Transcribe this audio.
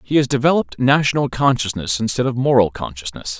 He has developed national consciousness instead of moral consciousness.